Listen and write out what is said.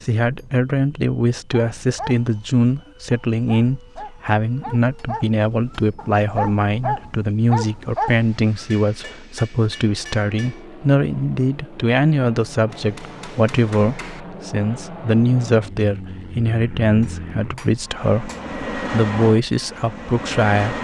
She had ardently wished to assist in the June settling in, having not been able to apply her mind to the music or painting she was supposed to be studying, nor indeed to any other subject whatever, since the news of their inheritance had reached her. The voices of Brookshire